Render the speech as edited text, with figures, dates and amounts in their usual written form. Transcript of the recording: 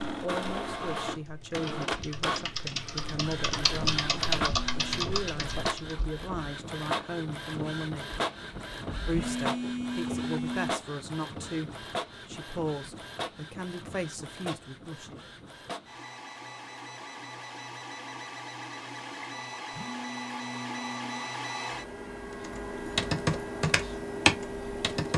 Almost wished she had chosen to do her shopping with her mother and Grandma Carol, as she realised that she would be obliged to write home for more money. Brewster thinks it will be best for us not to. She paused, her candid face suffused with blushing.